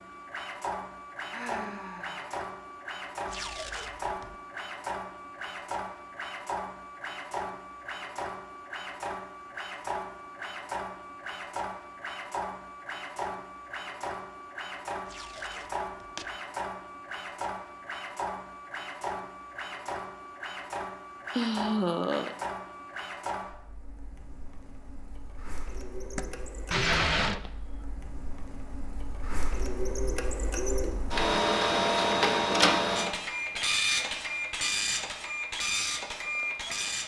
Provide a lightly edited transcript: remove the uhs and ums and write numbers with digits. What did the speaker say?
(no speech)